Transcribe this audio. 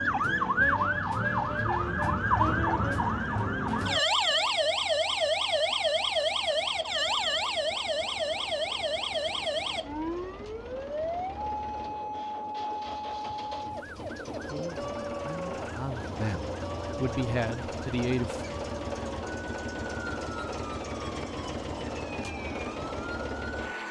Would be had to the aid of